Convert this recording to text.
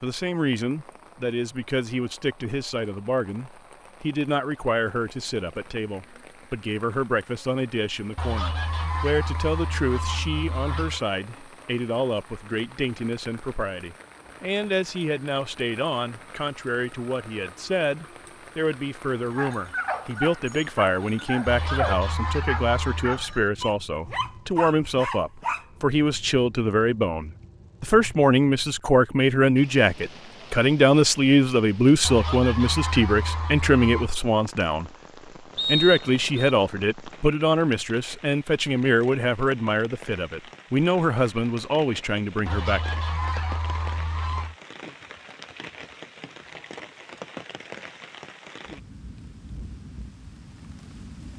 For the same reason, that is, because he would stick to his side of the bargain, he did not require her to sit up at table, but gave her breakfast on a dish in the corner, where, to tell the truth, she, on her side, ate it all up with great daintiness and propriety. And as he had now stayed on, contrary to what he had said, there would be further rumor. He built a big fire when he came back to the house and took a glass or two of spirits also, to warm himself up, for he was chilled to the very bone. The first morning Mrs. Cork made her a new jacket, cutting down the sleeves of a blue silk one of Mrs. Tebrick's and trimming it with swan's down. And directly she had altered it, put it on her mistress, and fetching a mirror would have her admire the fit of it. We know her husband was always trying to bring her back to